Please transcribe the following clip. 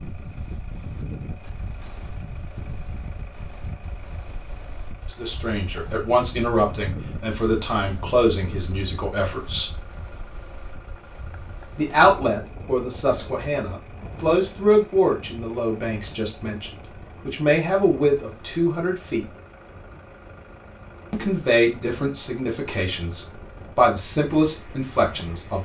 To the stranger, at once interrupting and for the time closing his musical efforts. The outlet, or the Susquehanna, flows through a gorge in the low banks just mentioned, which may have a width of 200 feet. Convey different significations by the simplest inflections of